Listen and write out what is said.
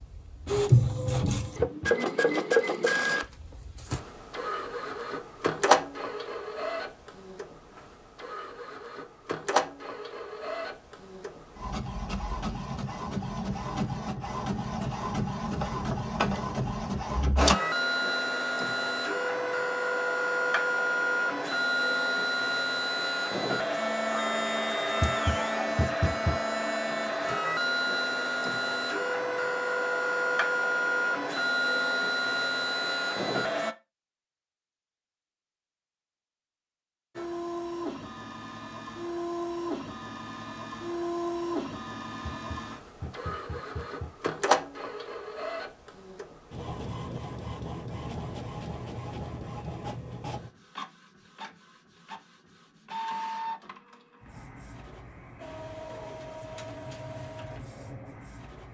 (no speech)